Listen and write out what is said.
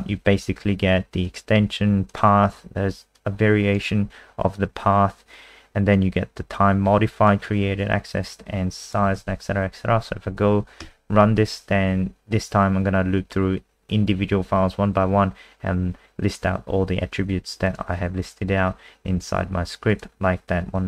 you basically get the extension path. There's a variation of the path, and then you get the time modified, created, accessed, and sized, etc., etc. So if I go run this, then this time I'm gonna loop through individual files one by one and list out all the attributes that I have listed out inside my script, like that one